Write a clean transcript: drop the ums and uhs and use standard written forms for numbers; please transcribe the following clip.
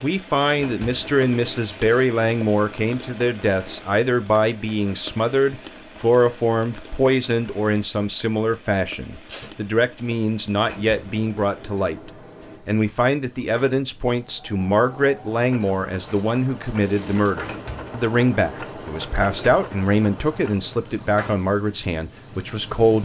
we find that Mr. and Mrs. Barry Langmore came to their deaths either by being smothered, chloroformed, poisoned, or in some similar fashion, the direct means not yet being brought to light. And we find that the evidence points to Margaret Langmore as the one who committed the murder. The ring back. It was passed out, and Raymond took it and slipped it back on Margaret's hand, which was cold